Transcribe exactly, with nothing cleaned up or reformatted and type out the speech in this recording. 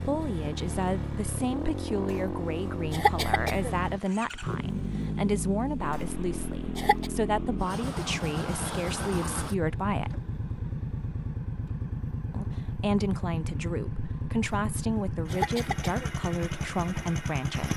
Foliage is of the same peculiar gray-green color as that of the nut pine and is worn about as loosely, so that the body of the tree is scarcely obscured by it, and inclined to droop, contrasting with the rigid, dark-colored trunk and branches.